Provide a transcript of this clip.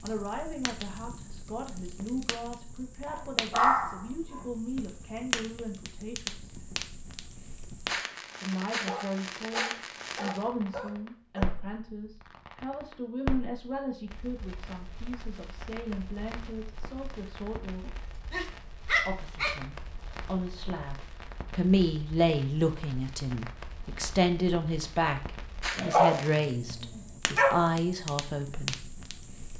On arriving at the hut, Scott and his bluegrass prepared for their guests a beautiful meal of kangaroo and potatoes. The night was very cold, and Robinson, an apprentice, covered the women as well as he could with some pieces of sail and blankets soaked with salt water. Opposite him, on a slab, Camille lay looking at him, extended on his back, his head raised, his eyes half open.